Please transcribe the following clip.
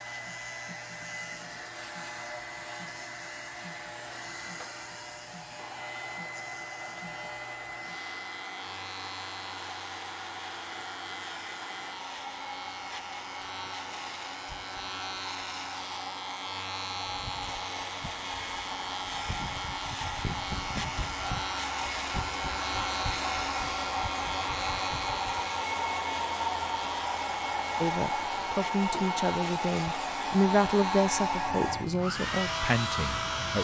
They were talking to each other within, and the rattle of their supper plates was also heard. Panting,